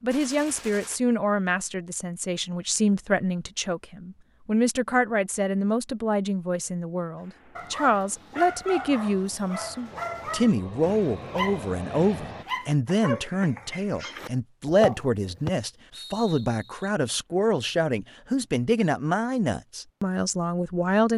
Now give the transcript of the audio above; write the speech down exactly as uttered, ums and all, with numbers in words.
But his young spirit soon o'ermastered the sensation which seemed threatening to choke him, when Mister Cartwright said in the most obliging voice in the world, "Charles, let me give you some soup." Timmy rolled over and over, and then turned tail and fled toward his nest, followed by a crowd of squirrels shouting, "Who's been digging up my nuts?" Miles long with wild and